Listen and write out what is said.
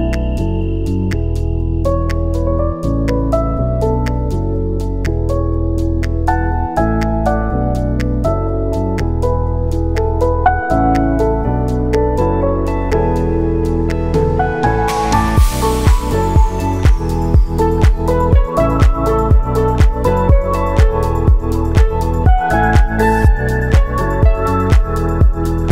(no speech)